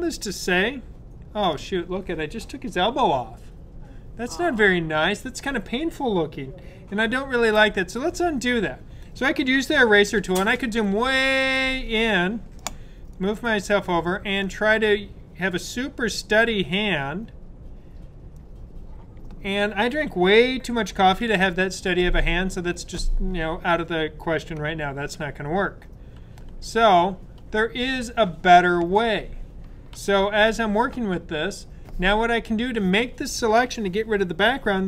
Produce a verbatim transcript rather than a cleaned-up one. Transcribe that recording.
This to say, oh shoot, look at, I just took his elbow off. That's not very nice. That's kind of painful looking, and I don't really like that. So let's undo that. So I could use the eraser tool, and I could zoom way in, move myself over, and try to have a super steady hand. And I drank way too much coffee to have that steady of a hand, so that's just, you know, out of the question right now. That's not going to work. So there is a better way. So as I'm working with this, now what I can do to make this selection to get rid of the background,